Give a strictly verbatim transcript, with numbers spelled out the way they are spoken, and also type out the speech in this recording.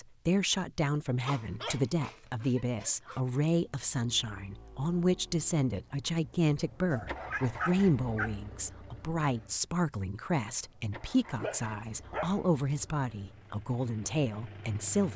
there shot down from heaven to the depth of the abyss a ray of sunshine, on which descended a gigantic bird with rainbow wings, a bright, sparkling crest, and peacock's eyes all over his body, a golden tail, and silver